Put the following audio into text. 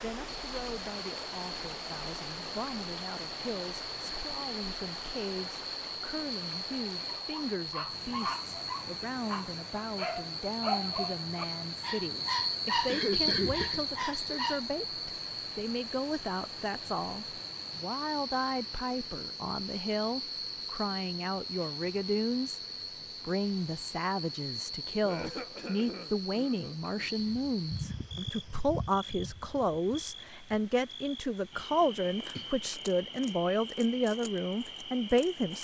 Then up the road by the awful thousand, vomiting out of hills, sprawling from caves, curling huge fingers of beasts, around and about and down to the Man Cities. If they can't wait till the custards are baked, they may go without, that's all. Wild-eyed piper on the hill, crying out your rigadoons, bring the savages to kill 'neath the waning Martian moons. To pull off his clothes and get into the cauldron which stood and boiled in the other room, and bathe himself